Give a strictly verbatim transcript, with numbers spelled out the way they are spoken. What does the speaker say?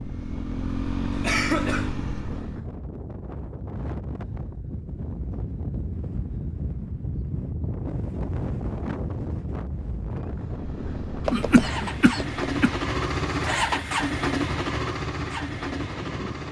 (no speech)